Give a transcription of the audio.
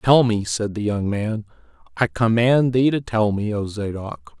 "Tell me," said the young man. "I command thee to tell me, O Zadok."